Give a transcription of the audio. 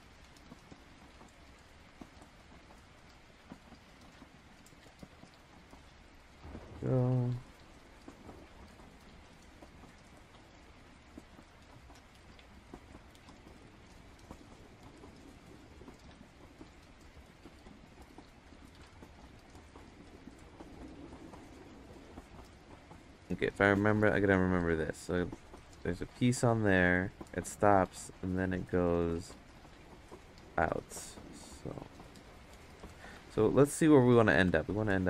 Ja. Okay, if I remember, I gotta remember this. So there's a piece on there, it stops, and then it goes out. So let's see where we want to end up. We want to end up